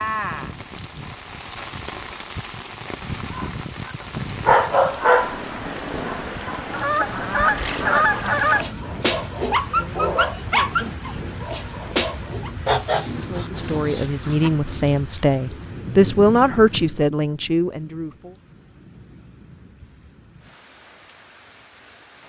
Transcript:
ค่ะTold the story of his meeting with Sam Stay. "This will not hurt you," said Ling Chu, and drew full